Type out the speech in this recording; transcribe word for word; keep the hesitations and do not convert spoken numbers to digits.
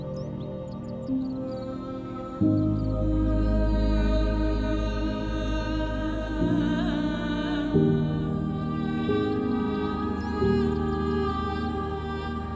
(no speech)